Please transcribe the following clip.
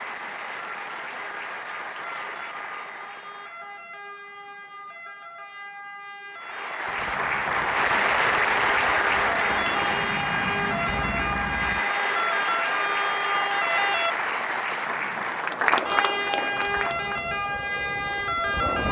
(no speech)